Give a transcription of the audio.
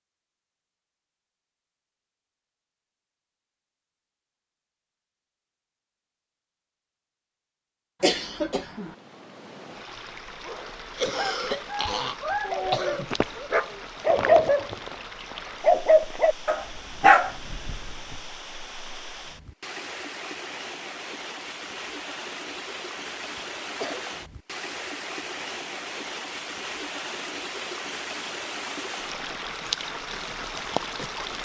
(no speech)